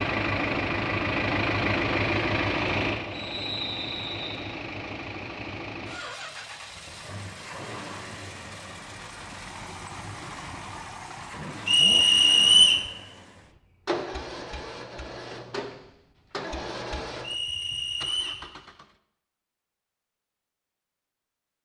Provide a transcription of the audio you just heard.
(no speech)